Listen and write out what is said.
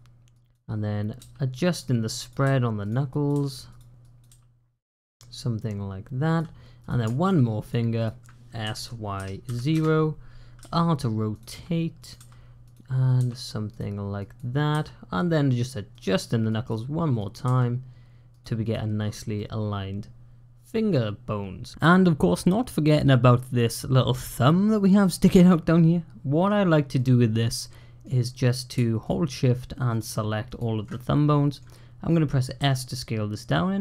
And then adjusting the spread on the knuckles, something like that. And then one more finger, SY0, R to rotate, and something like that. And then just adjusting the knuckles one more time to get a nicely aligned finger bones. And of course, not forgetting about this little thumb that we have sticking out down here. What I like to do with this is just to hold shift and select all of the thumb bones. I'm going to press S to scale this down in.